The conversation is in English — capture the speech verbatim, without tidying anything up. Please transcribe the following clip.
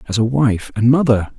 as a wife and mother.